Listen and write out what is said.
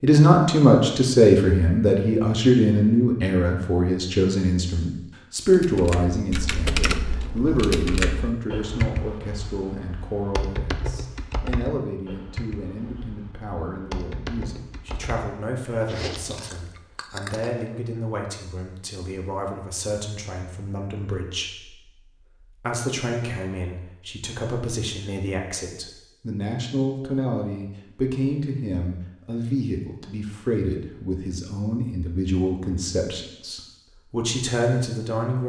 It is not too much to say for him that he ushered in a new era for his chosen instrument, spiritualizing its standard, liberating it from traditional orchestral and choral effects, and elevating it to an independent power in the world of music. She travelled no further than Sutton, and there lingered in the waiting room till the arrival of a certain train from London Bridge. As the train came in, she took up a position near the exit. The national tonality became to him a vehicle to be freighted with his own individual conceptions. Would she turn into the dining room